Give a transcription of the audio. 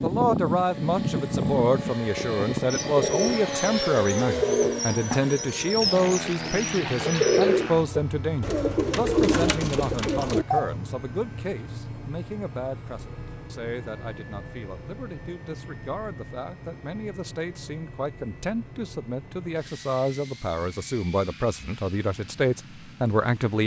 The law derived much of its support from the assurance that it was only a temporary measure, and intended to shield those whose patriotism had exposed them to danger, thus presenting the not uncommon occurrence of a good case making a bad precedent. Say that I did not feel at liberty to disregard the fact that many of the states seemed quite content to submit to the exercise of the powers assumed by the President of the United States, and were actively